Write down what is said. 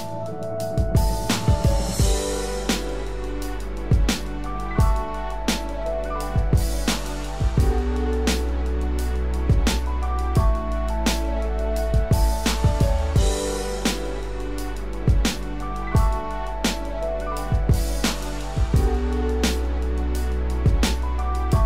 (no speech)